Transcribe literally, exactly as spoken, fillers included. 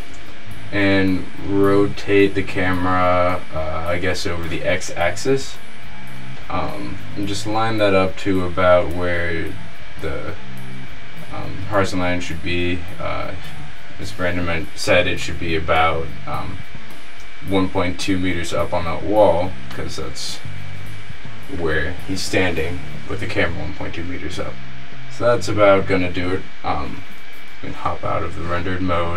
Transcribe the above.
and rotate the camera, uh, I guess, over the x-axis, um, and just line that up to about where the um, horizon line should be. Uh, as Brandon said, it should be about um, one point two meters up on that wall, because that's where he's standing with the camera one point two meters up. So that's about gonna do it. Um, we can hop out of the rendered mode.